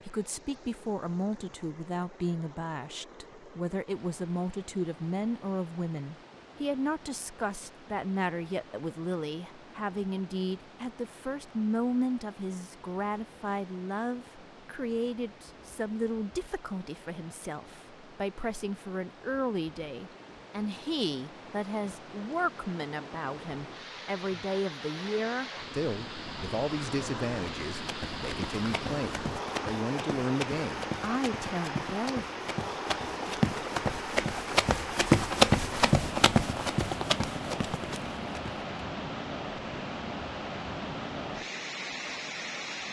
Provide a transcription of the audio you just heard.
He could speak before a multitude without being abashed, whether it was a multitude of men or of women. He had not discussed that matter yet with Lily, having indeed, at the first moment of his gratified love, created some little difficulty for himself by pressing for an early day, and he that has workmen about him every day of the year. Still, with all these disadvantages, they continued playing. They wanted to learn the game. I tell you.